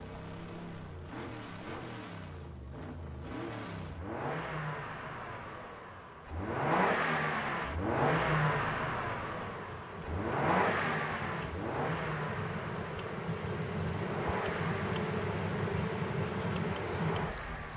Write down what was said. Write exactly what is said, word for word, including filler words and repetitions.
(no speech)